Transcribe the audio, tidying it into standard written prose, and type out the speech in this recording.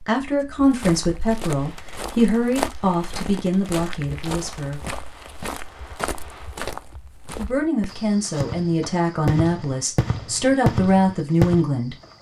After a conference with Pepperrell, he hurried off to begin the blockade of Louisburg. The burning of Canso and the attack on Annapolis stirred up the wrath of New England.